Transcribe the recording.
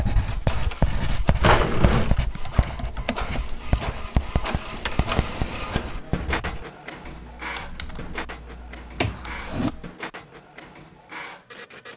(no speech)